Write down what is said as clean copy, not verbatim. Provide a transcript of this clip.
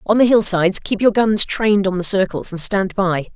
On the hillsides, keep your guns trained on the circles and stand by.